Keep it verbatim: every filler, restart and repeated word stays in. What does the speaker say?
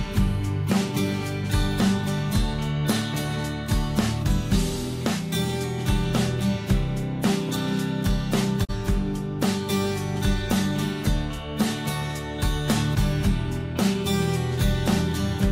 (no speech)